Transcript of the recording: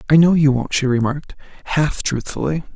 "I know you won't," she remarked, half-truthfully.